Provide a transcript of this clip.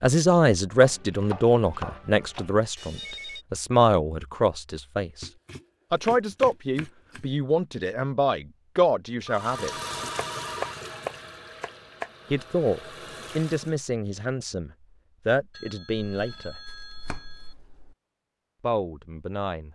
As his eyes had rested on the door knocker next to the restaurant, a smile had crossed his face. I tried to stop you, but you wanted it, and by God, you shall have it. He had thought, in dismissing his hansom, that it had been later. Bold and benign,